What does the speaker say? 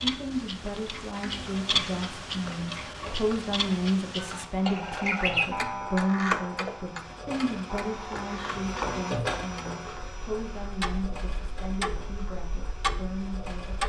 Keeping the butterfly-shaped gas can posed on the ends of the suspended tea bucket burns the liquid. Keeping the butterfly-shaped gas can posed on the ends of the suspended tea bucket burns the liquid.